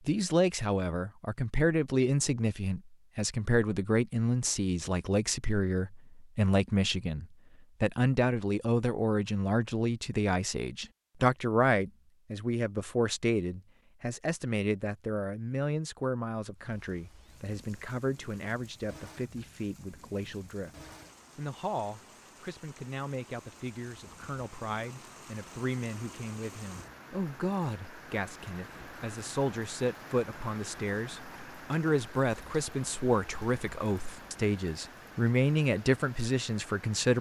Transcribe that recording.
These lakes, however, are comparatively insignificant as compared with the great inland seas like Lake Superior and Lake Michigan, that undoubtedly owe their origin largely to the Ice Age. Dr. Wright, as we have before stated, has estimated that there are 1 million square miles of country that has been covered to an average depth of 50 feet with glacial drift. In the hall, Crispin could now make out the figures of Colonel Pride and of 3 men who came with him. "Oh God," gasped Kenneth, as the soldier set foot upon the stairs. Under his breath, Crispin swore terrific oaths. Stages, remaining at different positions for considerable